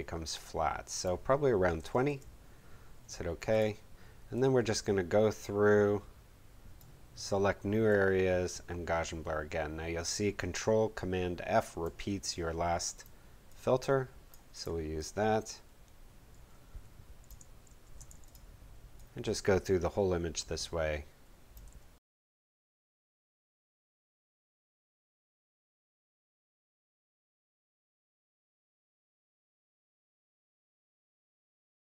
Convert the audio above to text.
becomes flat. So probably around 20. Let's hit OK. And then we're just going to go through, select new areas, and Gaussian blur again. Now you'll see Control Command F repeats your last filter. So we'll use that. And just go through the whole image this way.